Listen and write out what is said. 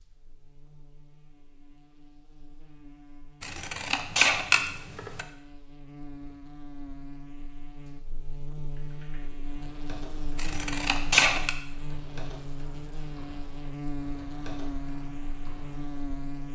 (no speech)